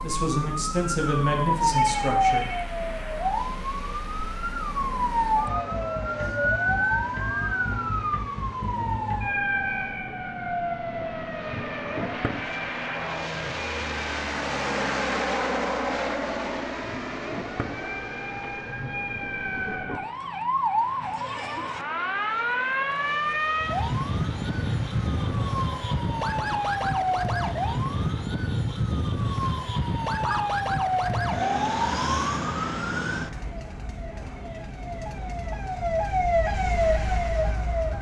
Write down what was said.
This was an extensive and magnificent structure.